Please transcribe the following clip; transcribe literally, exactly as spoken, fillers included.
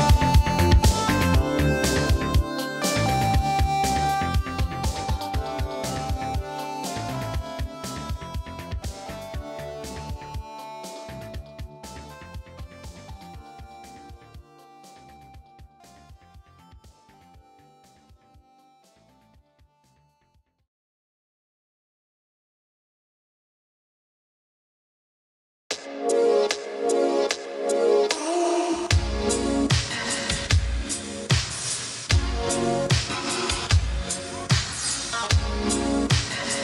(no speech)